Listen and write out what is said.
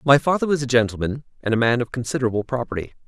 My father was a gentleman and a man of considerable property.